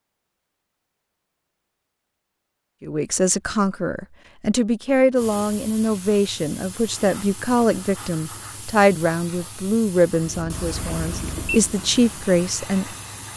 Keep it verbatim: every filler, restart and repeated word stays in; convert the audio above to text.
few weeks as a conqueror, and to be carried along in an ovation of which that bucolic victim, tied round with blue ribbons onto his horns, is the chief grace and